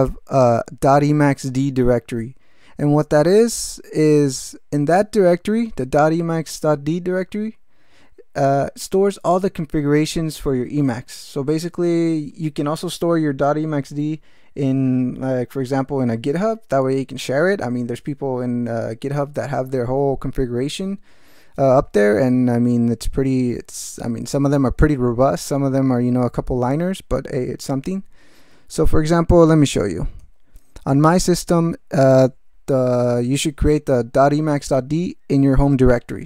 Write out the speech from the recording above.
.emacsd directory. And what that is in that directory, the .emacs.d directory, stores all the configurations for your Emacs. So basically, you can also store your .emacsd in, like, for example, in a GitHub. That way you can share it. I mean, there's people in GitHub that have their whole configuration up there, and I mean, I mean, some of them are pretty robust, some of them are, you know, a couple liners, but hey, it's something. So for example, let me show you. On my system, you should create the .emacs.d in your home directory.